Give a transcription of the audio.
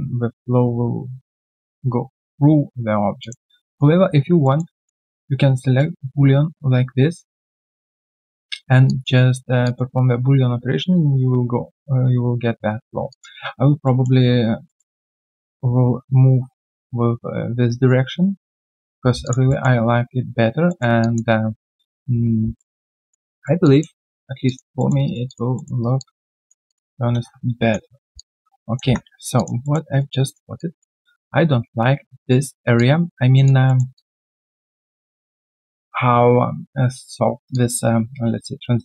the flow will go through the object. However, if you want, you can select Boolean like this and just perform the Boolean operation. You will get that flow. I will probably will move with this direction because really I like it better, and I believe, at least for me, it will look honest better. Okay, so what I've just spotted, I don't like this area. I mean, how soft this let's say